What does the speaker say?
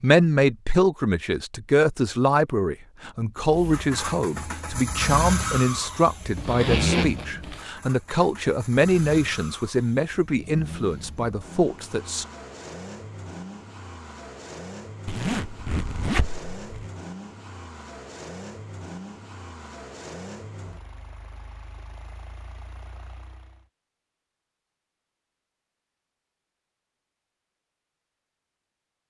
Men made pilgrimages to Goethe's library and Coleridge's home to be charmed and instructed by their speech, and the culture of many nations was immeasurably influenced by the thought that